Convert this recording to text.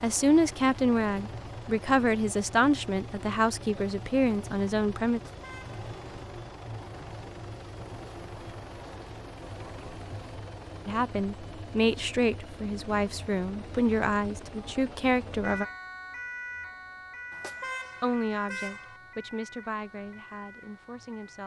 As soon as Captain Rag recovered his astonishment at the housekeeper's appearance on his own premises, happened, made straight for his wife's room. Open your eyes to the true character of our only object, which Mr. Bygrave had in forcing himself